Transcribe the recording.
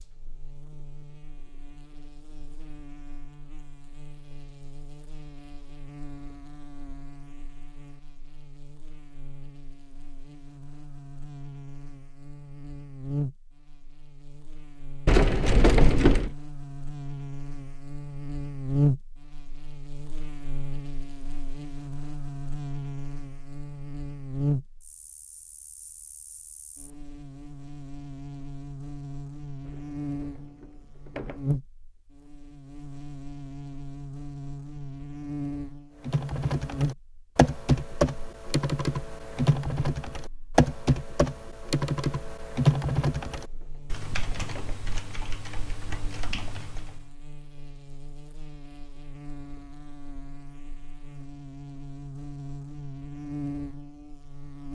(no speech)